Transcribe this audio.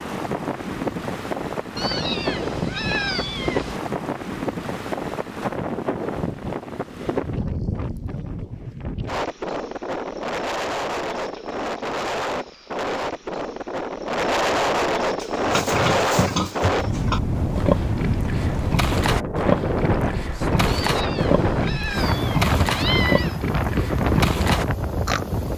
(no speech)